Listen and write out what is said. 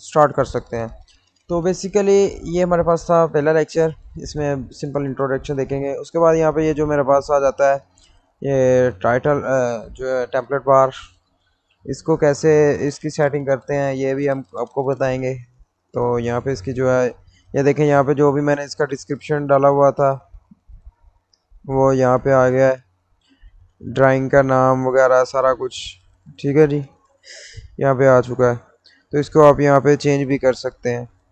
Start कर सकते हैं। तो बेसिकली ये हमारे पास था पहला लेक्चर, इसमें सिंपल इंट्रोडक्शन देखेंगे। उसके बाद यहाँ पे ये जो मेरे पास आ जाता है ये टाइटल जो है टेम्पलेट बार, इसको कैसे इसकी सेटिंग करते हैं ये भी हम आपको बताएंगे। तो यहाँ पे इसकी जो है ये देखें, यहाँ पे जो भी मैंने इसका डिस्क्रिप्शन डाला हुआ था वो यहाँ पे आ गया है, ड्राइंग का नाम वगैरह सारा कुछ, ठीक है जी, यहाँ पे आ चुका है। तो इसको आप यहाँ पे चेंज भी कर सकते हैं।